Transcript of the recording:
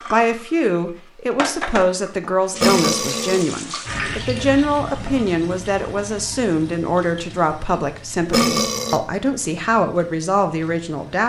By a few, it was supposed that the girl's illness was genuine, but the general opinion was that it was assumed in order to draw public sympathy. Well, I don't see how it would resolve the original doubt.